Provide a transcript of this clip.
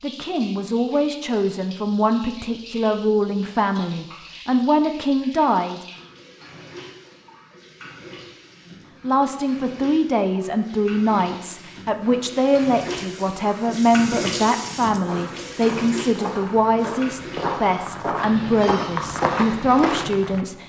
The king was always chosen from one particular ruling family, and when a king died, lasting for 3 days and 3 nights, at which they elected whatever member of that family they considered the wisest, best, and bravest. In the throng of students,